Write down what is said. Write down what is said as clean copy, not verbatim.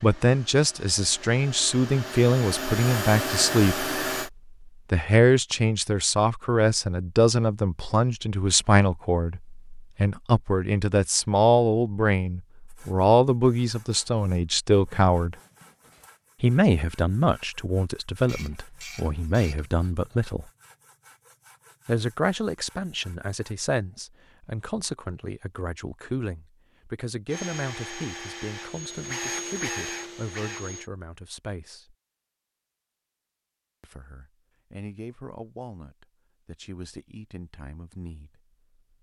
But then, just as the strange soothing feeling was putting him back to sleep, the hairs changed their soft caress, and a dozen of them plunged into his spinal cord and upward into that small old brain where all the boogies of the Stone Age still cowered. He may have done much towards its development, or he may have done but little. There's a gradual expansion as it ascends, and consequently a gradual cooling, because a given amount of heat is being constantly distributed over a greater amount of space. For her, and he gave her a walnut that she was to eat in time of need.